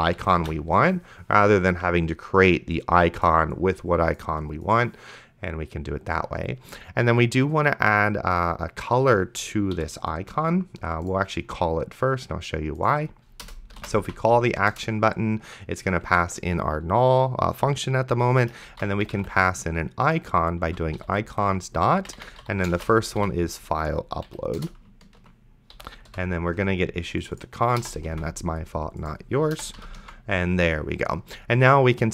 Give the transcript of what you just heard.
icon we want, rather than having to create the icon with what icon we want. And we can do it that way. And then we do want to add a color to this icon. We'll actually call it first, and I'll show you why. So if we call the action button, it's going to pass in our null function at the moment, and then we can pass in an icon by doing icons dot, and then the first one is file upload. And then we're going to get issues with the const. Again, that's my fault, not yours. And there we go. And now we can